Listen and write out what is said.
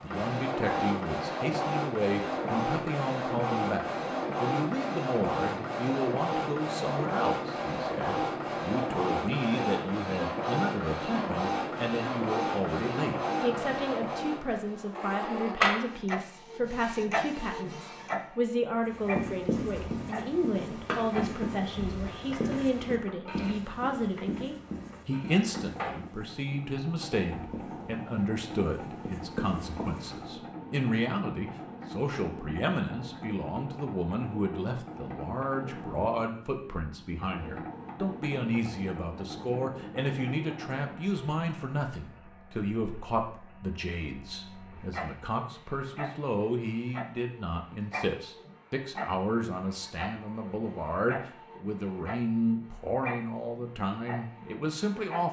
The young detective was hastening away when Papillon called him back. "When you leave the Morgue you will want to go somewhere else," he said. "You told me that you had another appointment, and that you were already late." The accepting of 2 presents of £500 apiece for passing 2 patents was the article of greatest weight. In England all these professions were hastily interpreted to be positive inky. He instantly perceived his mistake and understood its consequences. In reality, social preeminence belonged to the woman who had left the large, broad footprints behind her. Don't be uneasy about the score, and if you need a trap, use mine for nothing till you have caught the jades. As Lecoq's purse was low, he did not insist. 6 hours on a stand on the boulevard, with the rain pouring all the time, it was simply awful.